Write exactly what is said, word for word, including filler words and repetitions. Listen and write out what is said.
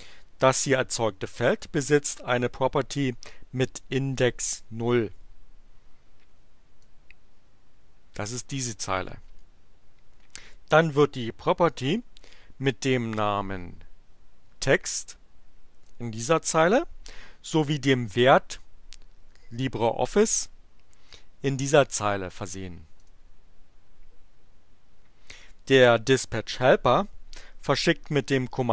Das hier erzeugte Feld besitzt eine Property mit Index null. Das ist diese Zeile. Dann wird die Property mit dem Namen Text in dieser Zeile sowie dem Wert LibreOffice in dieser Zeile versehen. Der Dispatch Helper verschickt mit dem Kommando